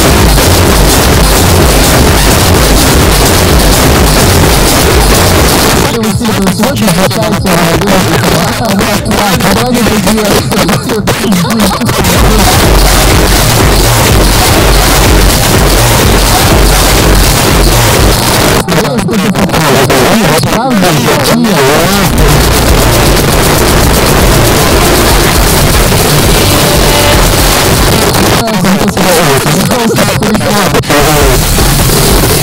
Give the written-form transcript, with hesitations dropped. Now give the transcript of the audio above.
Очень касается